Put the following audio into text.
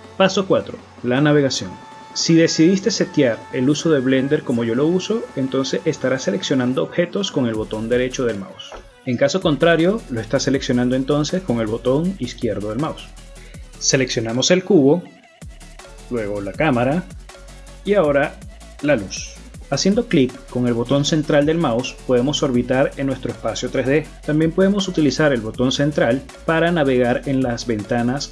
Paso 4. La navegación. Si decidiste setear el uso de Blender como yo lo uso, entonces estarás seleccionando objetos con el botón derecho del mouse. En caso contrario, lo estás seleccionando entonces con el botón izquierdo del mouse. Seleccionamos el cubo, luego la cámara y ahora la luz. Haciendo clic con el botón central del mouse podemos orbitar en nuestro espacio 3D. También podemos utilizar el botón central para navegar en las ventanas